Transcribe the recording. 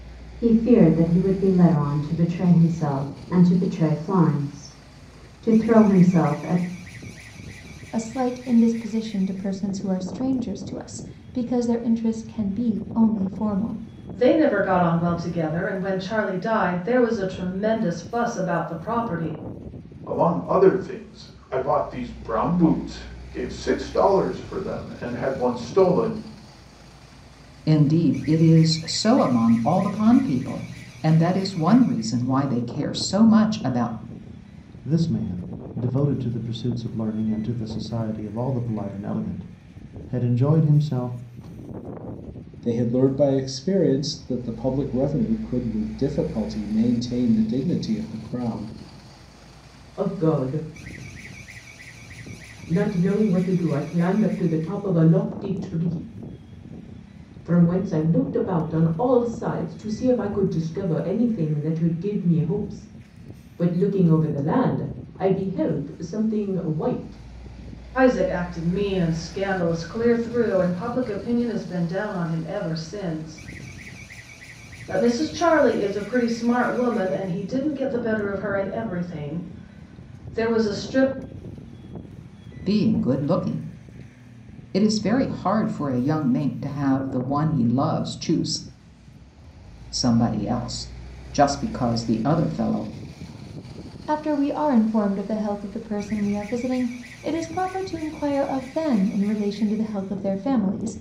He feared that he would be led on to betray himself and to betray Florence, to throw himself at a slight indisposition to persons who are strangers to us, because their interest can be only formal. They never got on well together, and when Charlie died, there was a tremendous fuss about the property. Among other things, I bought these brown boots, gave $6 for them, and had one stolen. Indeed, it is so among all the pond people, and that is one reason why they care so much about this man, devoted to the pursuits of learning and to the society of all the polite and elegant, had enjoyed himself. They had learned by experience that the public revenue could with difficulty maintain the dignity of the crown. Of God. Not knowing what to do, I climbed up to the top of a lofty tree, from whence I looked about on all sides to see if I could discover anything that would give me hopes. But looking over the land, I beheld something white. Isaac acted mean and scandalous clear through, and public opinion has been down on him ever since. But Mrs. Charlie is a pretty smart woman, and he didn't get the better of her in everything. There was a strip... Being good looking. It is very hard for a young mink to have the one he loves choose somebody else, just because the other fellow... After we are informed of the health of the person we are visiting, it is proper to inquire of them in relation to the health of their families,